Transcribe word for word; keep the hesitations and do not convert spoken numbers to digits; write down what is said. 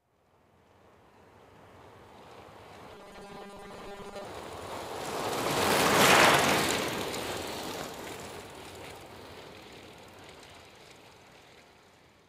(no speech)